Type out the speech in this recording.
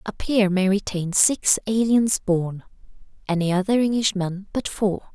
A pair may retain 6 alien spawn, any other Englishmen but 4.